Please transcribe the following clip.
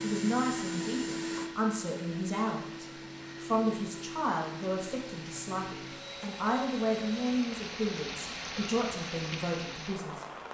He was nice indeed, uncertain in his hours, fond of his child, though affecting to slight it, and idle the way of the mornings of prudence which ought to have been devoted to business.